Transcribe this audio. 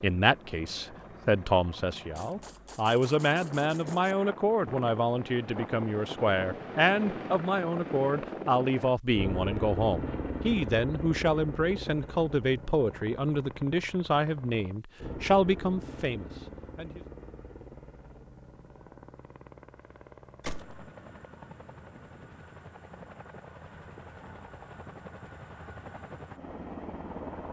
"In that case," said Tom Cecial, "I was a madman of my own accord when I volunteered to become your squire, and of my own accord I'll leave off being one and go home. He, then, who shall embrace and cultivate poetry under the conditions I have named shall become famous, and his..."